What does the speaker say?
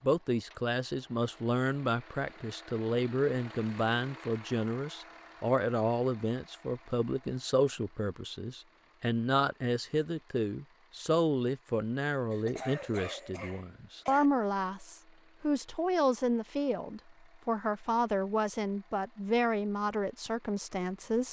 Both these classes must learn by practice to labor and combine for generous, or at all events for public and social purposes, and not as hitherto solely for narrowly interested ones. Farmer lass, whose toils in the field, for her father was in but very moderate circumstances,